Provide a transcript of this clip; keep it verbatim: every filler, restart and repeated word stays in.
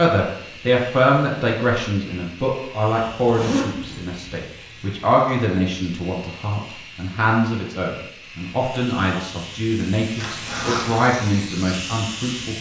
Further, they affirm that digressions in a book are like horrid hoops in a stick, which argue the nation to want a heart and hands of its own, and often either subdue the natives or drive them into the most unfruitful